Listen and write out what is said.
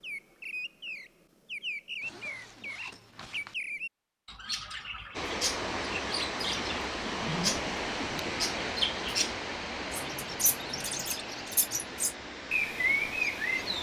(no speech)